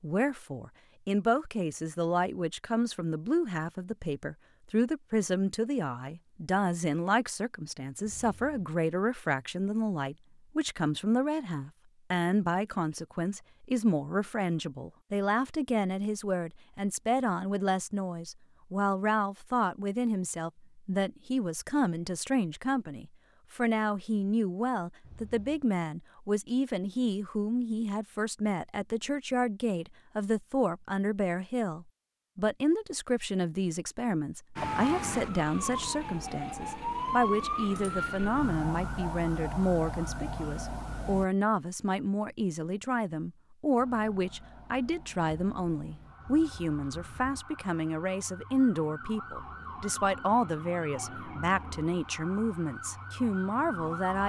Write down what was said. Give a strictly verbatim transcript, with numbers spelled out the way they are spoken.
Wherefore, in both cases the light which comes from the blue half of the paper through the prism to the eye does, in like circumstances, suffer a greater refraction than the light which comes from the red half, and by consequence is more refrangible." They laughed again at his word, and sped on with less noise, while Ralph thought within himself that he was come into strange company, for now he knew well that the big man was even he whom he had first met at the churchyard gate of the thorp under Bear Hill. But in the description of these experiments I have set down such circumstances, by which either the phenomenon might be rendered more conspicuous, or a novice might more easily try them, or by which I did try them only. We humans are fast becoming a race of indoor people, despite all the various back-to-nature movements. You marvel that I